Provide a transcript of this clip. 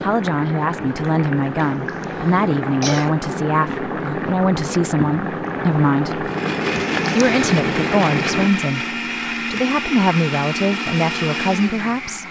Halajon had asked me to lend him my gun, and that evening when I went to see someone... Never mind. You were intimate with the Thorns of Swainson. Do they happen to have any relative, a nephew or cousin, perhaps?